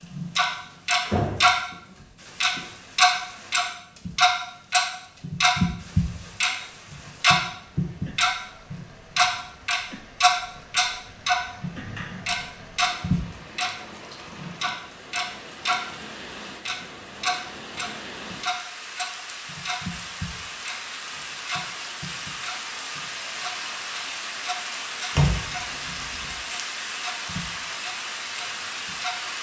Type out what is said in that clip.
(no speech)